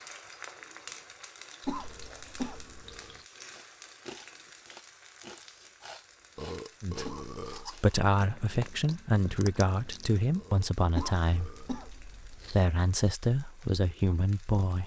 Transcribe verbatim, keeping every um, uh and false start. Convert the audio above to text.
But our affection and regard to him, once upon a time, their ancestor was a human boy.